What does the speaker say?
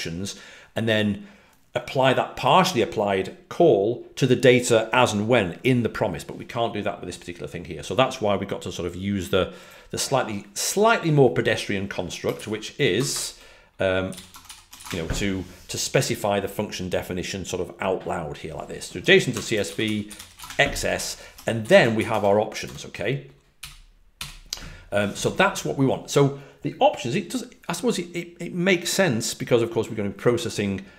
and then apply that partially applied call to the data as and when in the promise, but we can't do that with this particular thing here. So that's why we got to sort of use the slightly more pedestrian construct, which is to specify the function definition sort of out loud here like this. So JSON to CSV, XS, and then we have our options, okay? So that's what we want. So the options, I suppose it makes sense because, of course, we're going to be processing